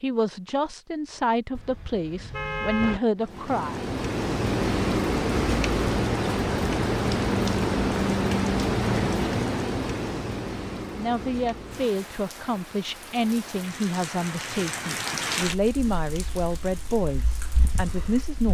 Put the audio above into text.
He was just in sight of the place when he heard a cry. Never yet failed to accomplish anything he has undertaken. With Lady Myries' well-bred boys, and with Mrs.